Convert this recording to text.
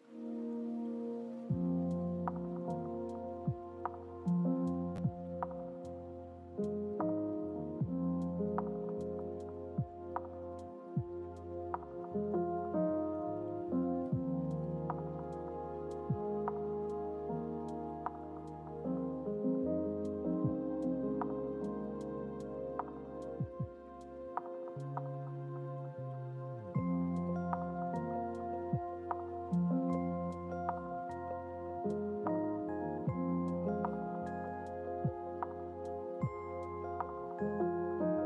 (no speech)